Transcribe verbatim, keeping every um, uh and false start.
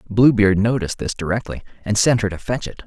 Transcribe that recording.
Bluebeard noticed this directly and sent her to fetch it.